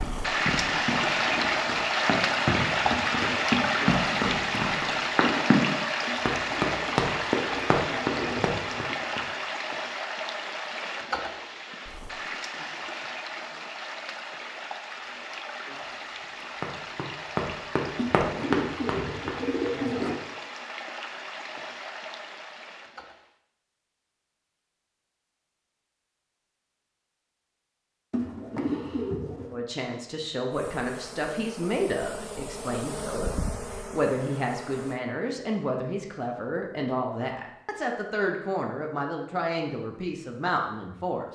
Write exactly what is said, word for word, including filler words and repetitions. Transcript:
A chance to show what kind of stuff he's made of, explained Philip. Whether he has good manners and whether he's clever and all that. That's at the third corner of my little triangular piece of mountain and forest.